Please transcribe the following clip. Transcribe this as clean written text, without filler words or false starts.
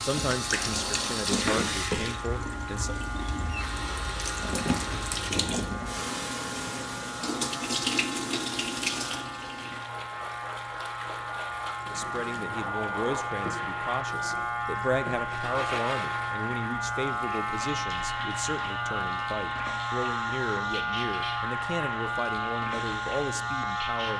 Sometimes the constriction at his heart is painful and spreading that he had warned Rosecrans to be cautious, that Bragg had a powerful army, and when he reached favorable positions, would certainly turn and fight, growing nearer and yet nearer, and the cannon were fighting one another with all the speed and power of